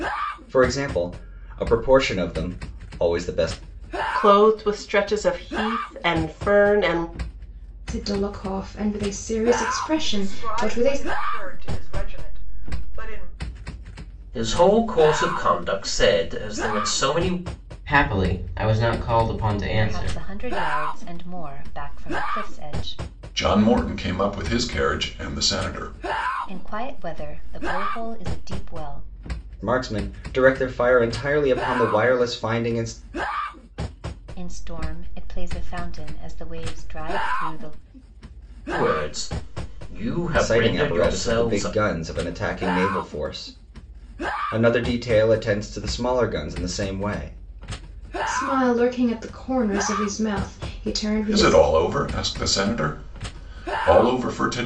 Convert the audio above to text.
For example, a proportion of them, always the best. Clothed with stretches of heath and fern and... said Dolokhov, and with a serious expression, but with a... His whole course of conduct said, as though in so many... Happily, I was not called upon to answer. Perhaps 100 yards and more back from the cliff's edge. John Morton came up with his carriage and the senator. In quiet weather, the blowhole is a deep well. Marksmen direct their fire entirely upon the wireless finding in storm, it plays a fountain as the waves drive through the... Words. You have sighting apparatus of the big guns of an attacking naval force. Another detail attends to the smaller guns in the same way. A smile lurking at the corners of his mouth, he turned with... Is it all over? Asked the senator. All over for today.